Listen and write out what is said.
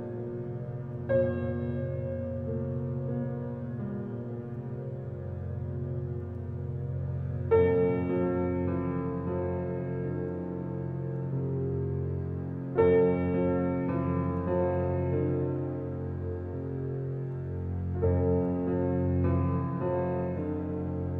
(no speech)